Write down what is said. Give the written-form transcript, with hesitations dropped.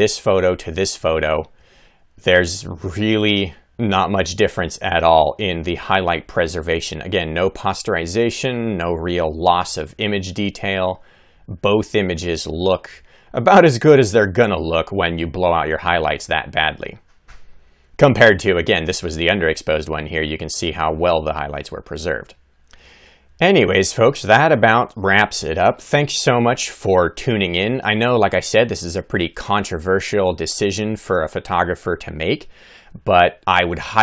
this photo to this photo, there's really not much difference at all in the highlight preservation. Again, no posterization, no real loss of image detail. Both images look about as good as they're gonna look when you blow out your highlights that badly. Compared to, again, this was the underexposed one here, you can see how well the highlights were preserved. Anyways, folks, that about wraps it up. Thanks so much for tuning in. I know, like I said, this is a pretty controversial decision for a photographer to make, but I would highly